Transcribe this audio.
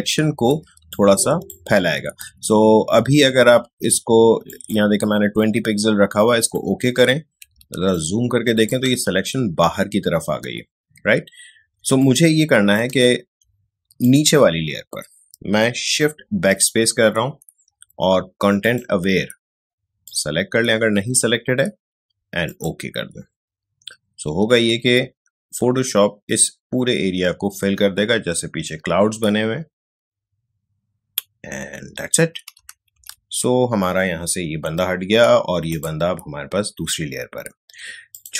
Action को थोड़ा सा फैलाएगा। सो अभी अगर आप इसको यहाँ देखें मैंने 20 पिक्सल रखा हुआ है, इसको ओके करें, जूम करके देखें तो ये सिलेक्शन बाहर की तरफ आ गई है, राइट। सो मुझे ये करना है कि नीचे वाली लेयर पर मैं शिफ्ट बैकस्पेस कर रहा हूं और कंटेंट अवेयर सेलेक्ट कर लें अगर नहीं सेलेक्टेड है, एंड ओके कर दें। सो होगा ये कि फोटोशॉप इस पूरे एरिया को फिल कर देगा, जैसे पीछे क्लाउड्स बने हुए, एंड दैट्स इट। सो हमारा यहां से ये बंदा हट गया और ये बंदा अब हमारे पास दूसरी लेयर पर है।